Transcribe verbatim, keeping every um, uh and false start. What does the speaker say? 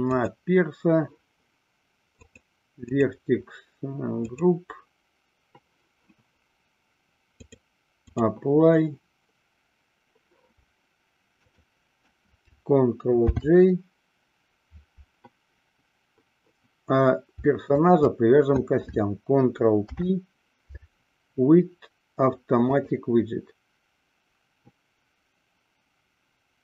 на пирса, vertex group, apply, контрол-J, а персонажа привяжем к остям. контрол-P, with automatic widget.